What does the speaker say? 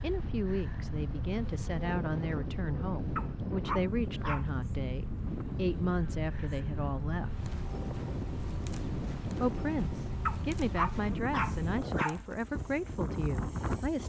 In a few weeks, they began to set out on their return home, which they reached one hot day, 8 months after they had all left. "Oh, Prince, give me back my dress, and I shall be forever grateful to you."